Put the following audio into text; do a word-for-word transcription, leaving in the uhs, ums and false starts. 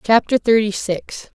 Chapter thirty-six.